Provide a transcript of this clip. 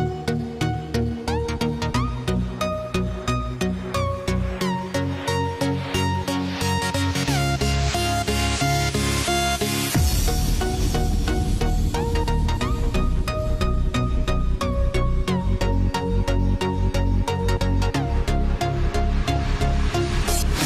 (no speech)